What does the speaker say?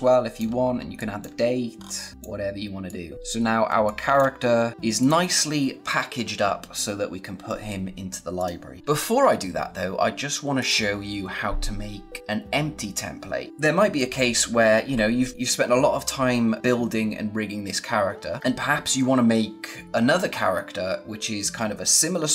well if you want, and you can add the date, whatever you want to do. So now our character is nicely packaged up so that we can put him into the library. Before I do that though, I just want to show you how to make an empty template. There might be a case where, you know, you've spent a lot of time building and rigging this character, and perhaps you want to make another character which is kind of a similar